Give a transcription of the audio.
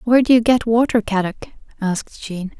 "Where do you get water, Kadok?" asked Jean.